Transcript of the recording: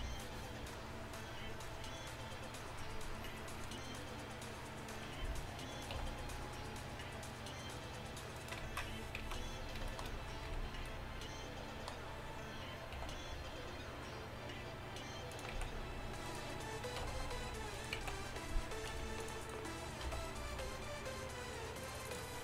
(no speech)